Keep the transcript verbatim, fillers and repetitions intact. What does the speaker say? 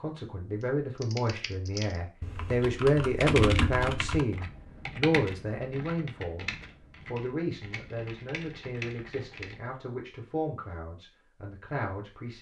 Consequently, very little moisture in the air. There is rarely ever a cloud seen, nor is there any rainfall, for the reason that there is no material existing out of which to form clouds, and the clouds precede